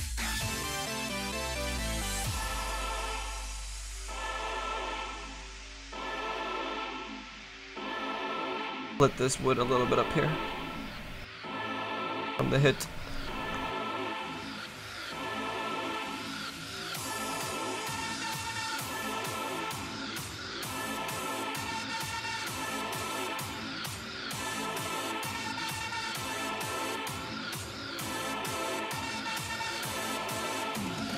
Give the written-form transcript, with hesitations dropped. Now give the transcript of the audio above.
Split this wood a little bit up here from the hit.